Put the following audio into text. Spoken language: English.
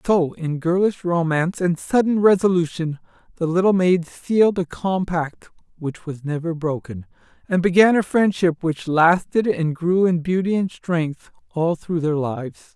So, in girlish romance and sudden resolution, the little maid sealed a compact which was never broken, and began a friendship which lasted and grew in beauty and strength all through their lives.